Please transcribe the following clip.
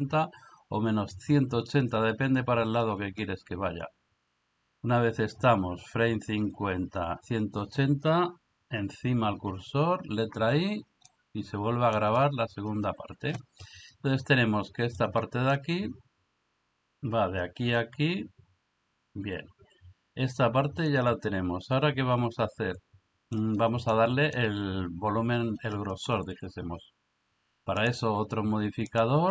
o menos 180, depende para el lado que quieres que vaya. Una vez estamos frame 50, 180, encima el cursor, letra I y se vuelve a grabar la segunda parte. Entonces tenemos que esta parte de aquí va de aquí a aquí. Bien, esta parte ya la tenemos. Ahora, ¿qué vamos a hacer? Vamos a darle el volumen, el grosor, dijésemos. Para eso otro modificador.